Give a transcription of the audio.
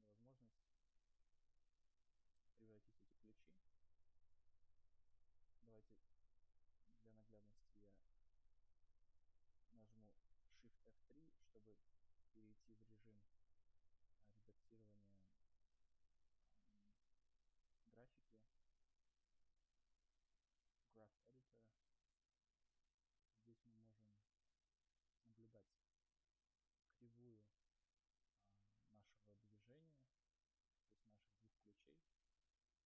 возможность превратить эти ключи. Давайте для наглядности я нажму Shift F3, чтобы перейти в режим редактирования графики. Graph Editor. Здесь мы можем наблюдать кривую нашего движения, то есть наших двух ключей.